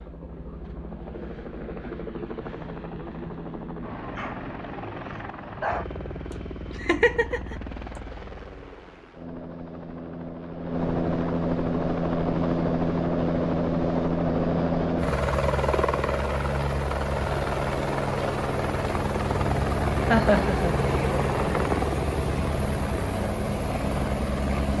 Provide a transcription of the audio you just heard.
(no speech)